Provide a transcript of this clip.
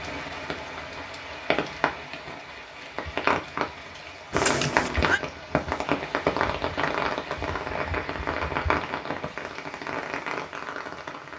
(no speech)